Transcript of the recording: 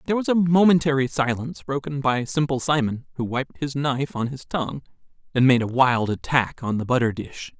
There was a momentary silence broken by Simple Simon, who wiped his knife on his tongue and made a wild attack on the butter dish.